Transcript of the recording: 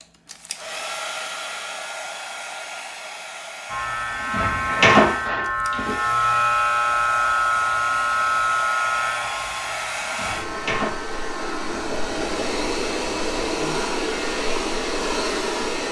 (no speech)